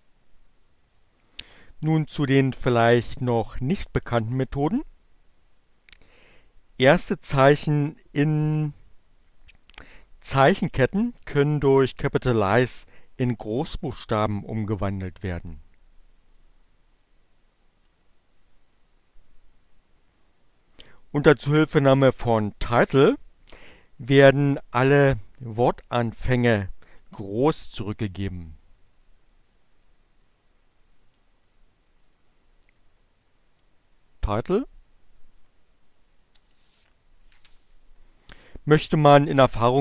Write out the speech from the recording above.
Nun zu den vielleicht noch nicht bekannten Methoden. Erste Zeichen in Zeichenketten können durch Capitalize in Großbuchstaben umgewandelt werden. Unter Zuhilfenahme von Title werden alle Wortanfänge groß zurückgegeben. Title. Möchte man in Erfahrung